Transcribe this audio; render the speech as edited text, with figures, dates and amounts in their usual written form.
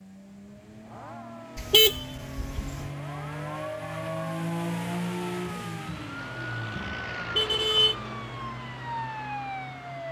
(no speech)